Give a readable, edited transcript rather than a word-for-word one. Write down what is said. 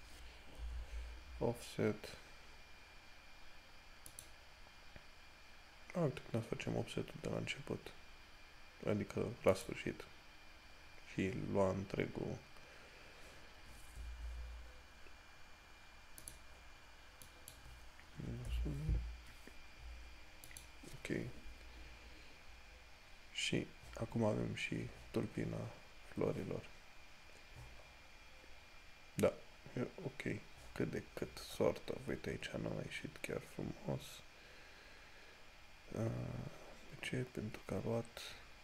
offset. Cred că facem offset-ul de la început, adică la sfârșit, și lua întregul. Ok. Și acum avem și tulpina florilor. Da, e ok. Cât de cât, sort of. Uite, aici nu a ieșit chiar frumos. De ce? Pentru că a luat